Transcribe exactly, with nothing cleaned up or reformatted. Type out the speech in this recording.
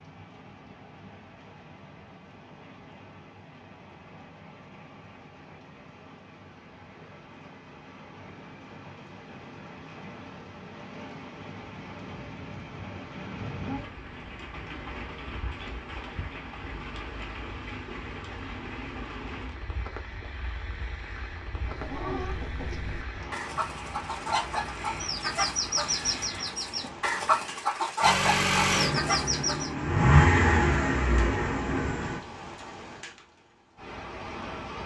(no speech)